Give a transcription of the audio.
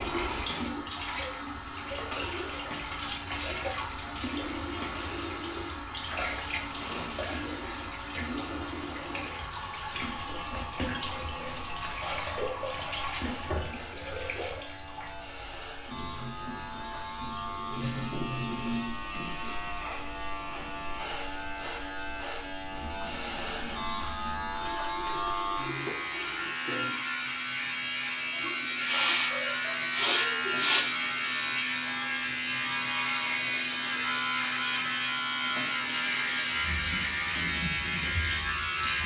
(no speech)